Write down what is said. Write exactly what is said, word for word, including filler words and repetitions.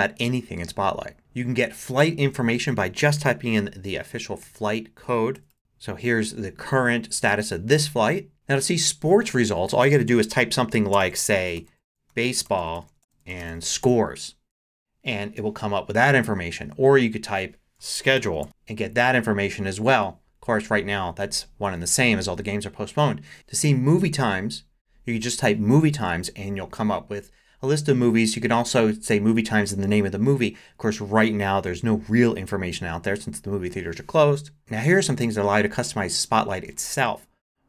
at anything in Spotlight. You can get flight information by just typing in the official flight code. So here's the current status of this flight. Now to see sports results all you got to do is type something like, say, baseball and scores. And it will come up with that information. Or you could type schedule and get that information as well. Of course right now that's one and the same as all the games are postponed. To see movie times you can just type movie times and you'll come up with a list of movies. You can also say movie times in the name of the movie. Of course right now there's no real information out there since the movie theaters are closed. Now here are some things that allow you to customize Spotlight itself.